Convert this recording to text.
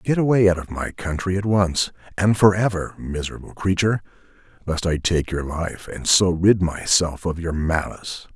Get away out of my country at once, and forever, miserable creature, lest I take your life, and so rid myself of your malice.